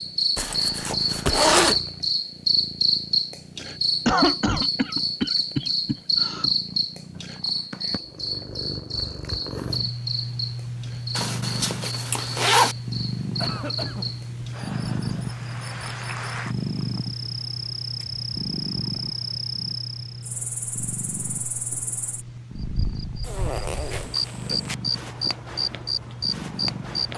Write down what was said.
(no speech)